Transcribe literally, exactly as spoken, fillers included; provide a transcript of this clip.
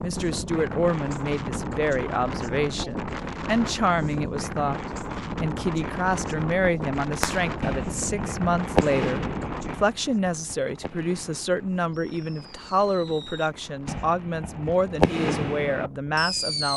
Mister Stuart Ormond made this very observation, and charming it was thought, and Kitty Craster married him on the strength of it six months later. Reflection necessary to produce a certain number even of tolerable productions augments more than he is aware of the mass of knowledge